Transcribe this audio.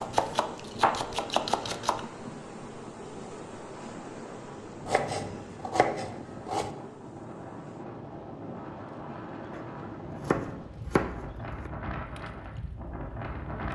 (no speech)